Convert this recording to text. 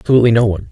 Absolutely no one.